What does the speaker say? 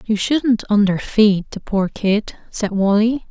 You shouldn't underfeed the poor kid, said Wally.